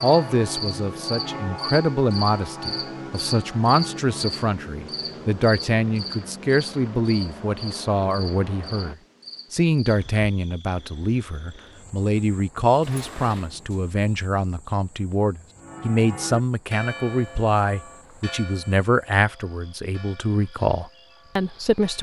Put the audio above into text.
All this was of such incredible immodesty, of such monstrous effrontery, that D'Artagnan could scarcely believe what he saw or what he heard. Seeing D'Artagnan about to leave her, Milady recalled his promise to avenge her on the Comte de Wardes. He made some mechanical reply, which he was never afterwards able to recall. And said Mr.